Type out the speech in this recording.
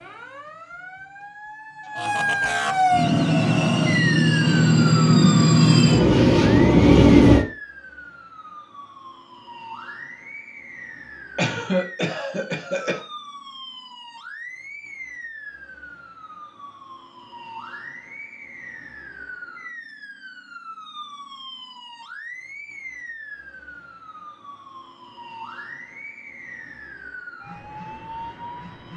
(no speech)